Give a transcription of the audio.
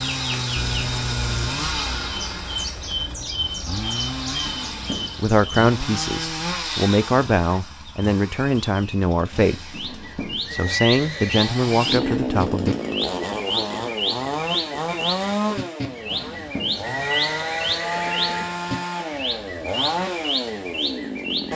With our crown pieces, we'll make our bow, and then return in time to know our fate." So saying, the gentleman walked up to the top of the